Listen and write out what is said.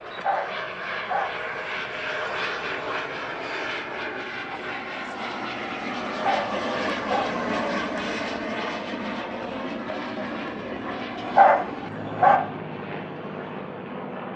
(no speech)